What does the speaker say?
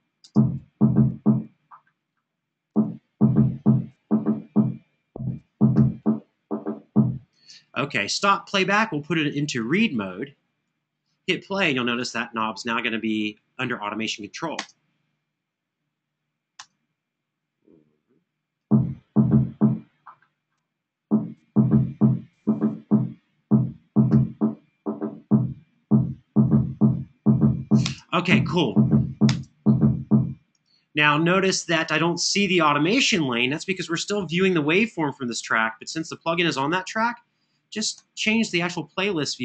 Okay, stop playback. We'll put it into read mode. Hit play, and you'll notice that knob's now going to be under automation control. Okay, cool. Now notice that I don't see the automation lane. That's because we're still viewing the waveform from this track, but since the plugin is on that track, just change the actual playlist view